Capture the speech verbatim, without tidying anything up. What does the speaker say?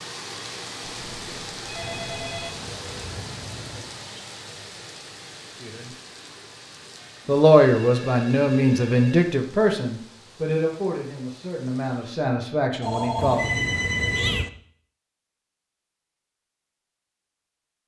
The lawyer was by no means a vindictive person, but it afforded him a certain amount of satisfaction when he thought